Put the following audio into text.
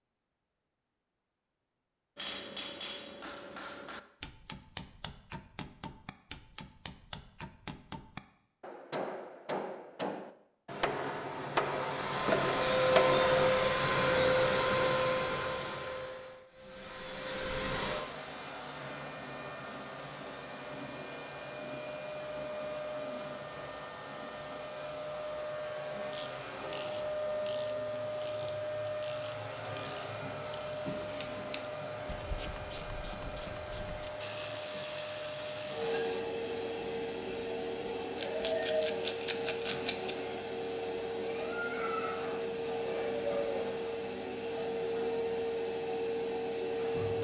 (no speech)